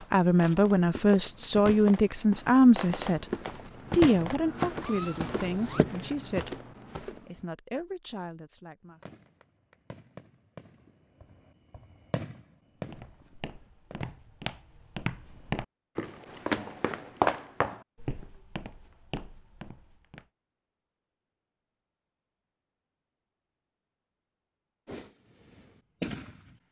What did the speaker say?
I remember when I first saw you in Dixon's arms, I said, "Dear, what an ugly little thing." And she said, "It's not every child that's like Martha."